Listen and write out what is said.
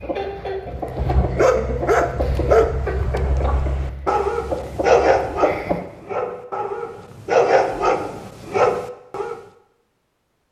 (no speech)